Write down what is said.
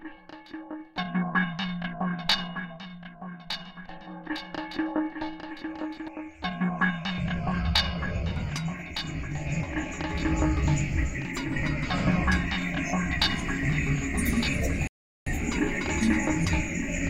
(no speech)